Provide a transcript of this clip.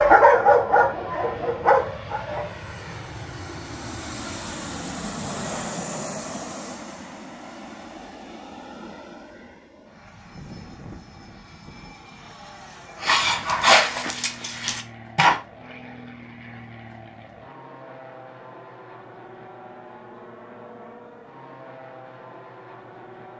(no speech)